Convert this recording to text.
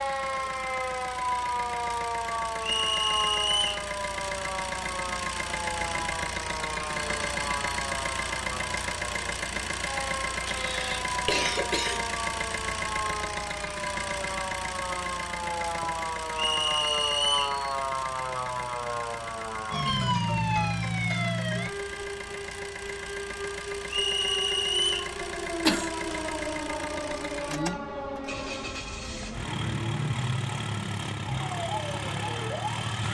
(no speech)